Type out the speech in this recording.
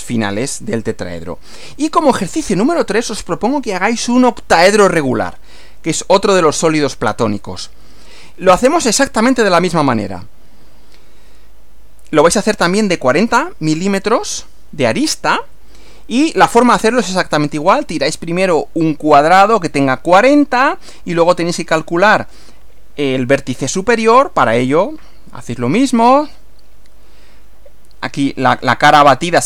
finales del tetraedro. Y como ejercicio número 3 os propongo que hagáis un octaedro regular, que es otro de los sólidos platónicos. Lo hacemos exactamente de la misma manera. Lo vais a hacer también de 40 milímetros de arista, y la forma de hacerlo es exactamente igual. Tiráis primero un cuadrado que tenga 40, y luego tenéis que calcular el vértice superior. Para ello, hacéis lo mismo. Aquí la cara batida